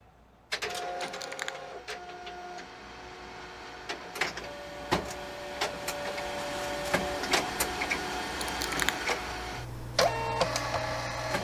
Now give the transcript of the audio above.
(no speech)